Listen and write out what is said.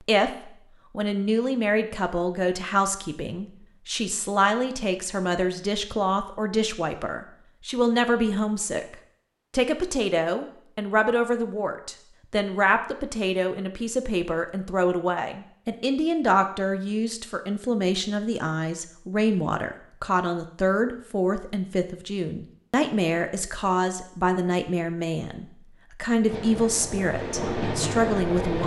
If, when a newly married couple go to housekeeping, she slyly takes her mother's dishcloth or dish wiper, she will never be homesick. Take a potato and rub it over the wart. Then wrap the potato in a piece of paper and throw it away. An Indian doctor used for inflammation of the eyes rainwater caught on the 3rd, 4th, and 5th of June. Nightmare is caused by the nightmare man, a kind of evil spirit struggling with